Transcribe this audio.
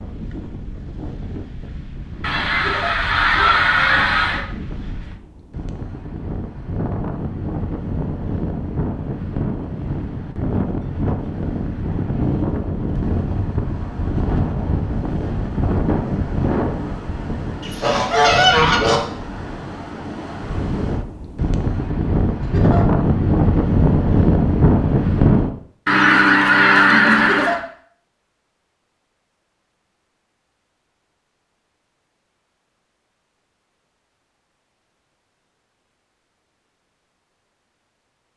(no speech)